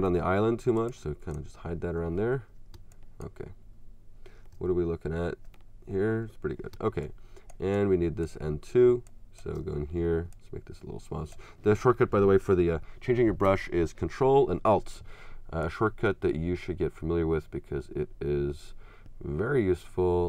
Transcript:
on the island too much, so kind of just hide that around there. Okay. What are we looking at here? It's pretty good. Okay. And we need this N2. So go in here. Let's make this a little smaller. The shortcut, by the way, for the changing your brush is Control and Alt. A shortcut that you should get familiar with because it is very useful.